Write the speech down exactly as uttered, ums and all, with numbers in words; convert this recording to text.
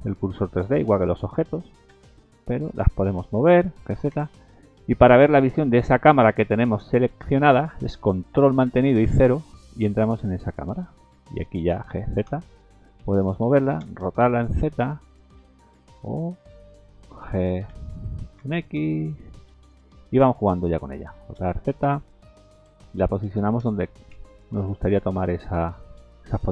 el cursor tres D, igual que los objetos, pero las podemos mover, etcétera. Y para ver la visión de esa cámara que tenemos seleccionada, es control mantenido y cero y entramos en esa cámara. Y aquí ya G Z, podemos moverla, rotarla en Z o G en X y vamos jugando ya con ella. Rotar Z y la posicionamos donde nos gustaría tomar esa, esa foto.